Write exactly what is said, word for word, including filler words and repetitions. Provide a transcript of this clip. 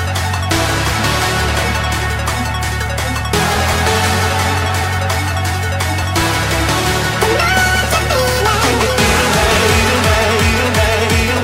(no speech)